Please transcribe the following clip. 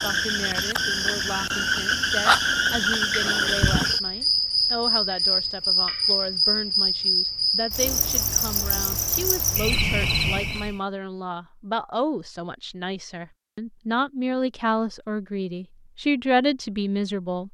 Dr. Meredith and Lord Lassington said as we were getting away last night. Oh, how that doorstep of Aunt Flora's burned my shoes. That they should come round. She was low church like my mother-in-law, but oh, so much nicer. Not merely callous or greedy. She dreaded to be miserable,